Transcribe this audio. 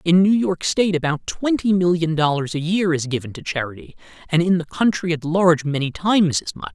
In New York State, about $20 million a year is given to charity, and in the country at large many times as much.